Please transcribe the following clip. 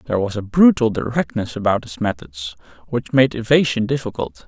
There was a brutal directness about his methods, which made evasion difficult.